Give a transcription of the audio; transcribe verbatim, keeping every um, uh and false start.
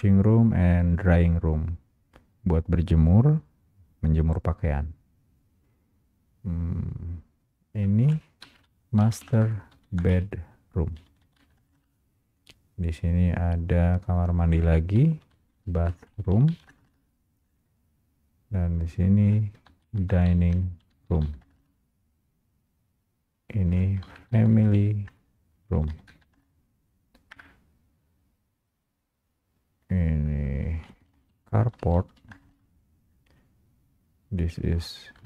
washing room and drying room buat berjemur, menjemur pakaian. Hmm, ini master bedroom. Di sini ada kamar mandi lagi, bathroom, dan di sini dining room. Ini family room. Ini carport. This is